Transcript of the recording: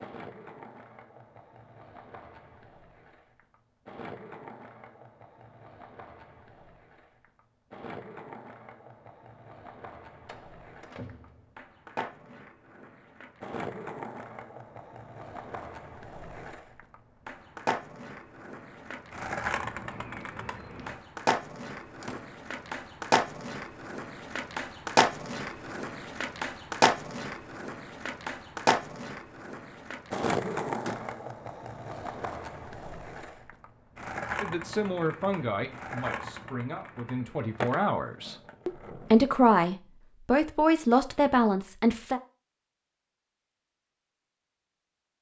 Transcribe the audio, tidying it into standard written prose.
That similar fungi might spring up within 24 hours. And a cry. Both boys lost their balance and fell.